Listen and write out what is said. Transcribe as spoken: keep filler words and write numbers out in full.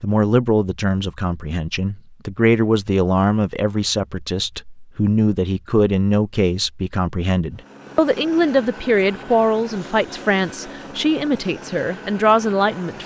The more liberal the terms of comprehension, the greater was the alarm of every separatist who knew that he could in no case be comprehended. Though the England of the period quarrels and fights France, she imitates her and draws enlightenment